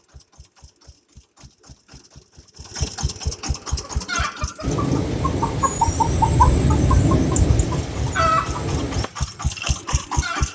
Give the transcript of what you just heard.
(no speech)